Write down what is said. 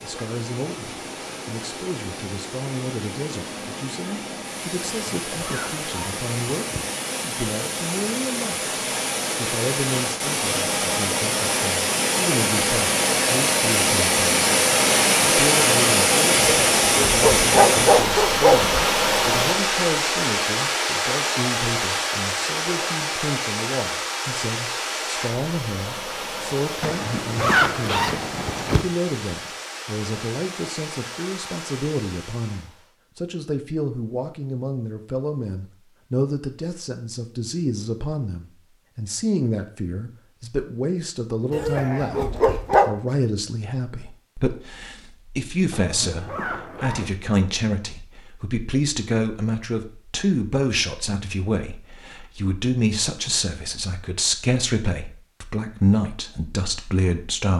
The sky is low, an exposure to the strong light of the desert, but you say, with excessive application upon work, blood, merely a lot. If I ever made statement of the different thing, even if you thought, most beautiful things, I feel that I was with a heavy carriage furniture, a dark green paper, and a silver-hued print on the wall. He said, scar on the head, sore cut, and lack of hair. Take a note of that. There is a delightful sense of irresponsibility upon him, such as they feel who, walking among their fellow men, know that the death sentence of disease is upon them, and seeing that fear, is but waste of the little time left, are riotously happy. But if you, fair sir, out of your kind charity, would be pleased to go a matter of 2 bow shots out of your way, you would do me such a service as I could scarce repay. Black night and dust-bleared star.